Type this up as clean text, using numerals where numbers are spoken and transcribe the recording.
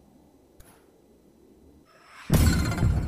(no speech)